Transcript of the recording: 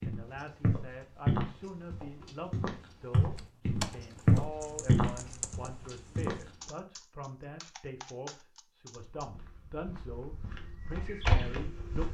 And the last he said, I would sooner be loved though than all at once wander fair. But from that day forth she was dumb. Done so, Princess Mary looked